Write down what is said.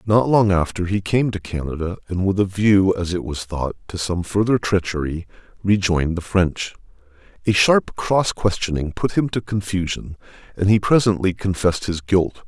Not long after, he came to Canada, and with a view, as it was thought, to some further treachery, rejoined the French. A sharp cross-questioning put him to confusion, and he presently confessed his guilt,